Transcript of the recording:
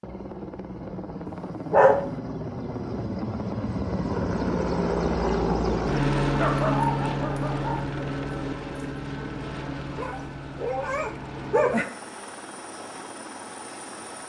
(no speech)